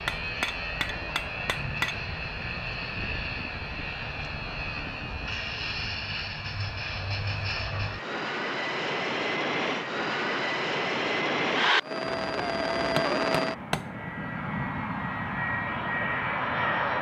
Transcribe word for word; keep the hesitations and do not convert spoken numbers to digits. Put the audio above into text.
(no speech)